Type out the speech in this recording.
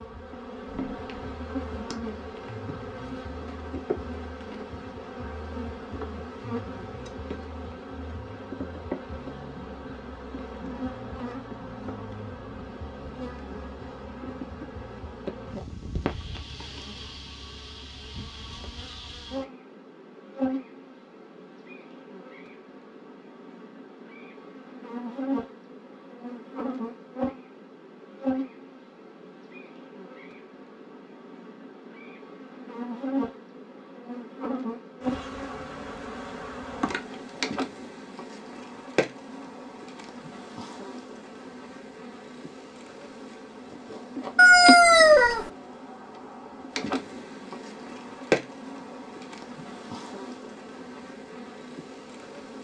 (no speech)